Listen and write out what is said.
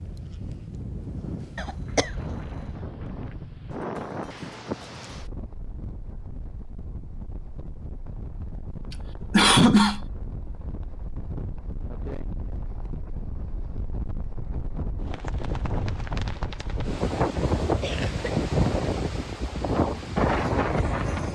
(no speech)